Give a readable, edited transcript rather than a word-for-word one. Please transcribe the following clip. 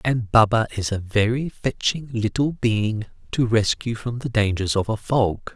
and Baba is a very fetching little being to rescue from the dangers of a fog.